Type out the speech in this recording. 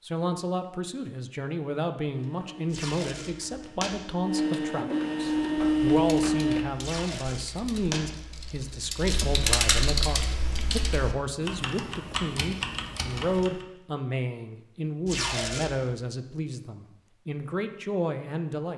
Sir Lancelot pursued his journey without being much incommoded except by the taunts of travelers, who all seemed to have learned by some means his disgraceful drive in the cart, took their horses with the queen, and rode a maying in woods and meadows as it pleased them, in great joy and delight.